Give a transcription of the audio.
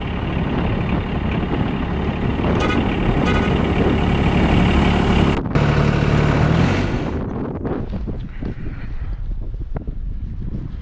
(no speech)